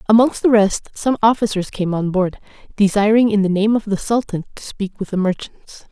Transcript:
Amongst the rest, some officers came on board, desiring in the name of the Sultan to speak with the merchants.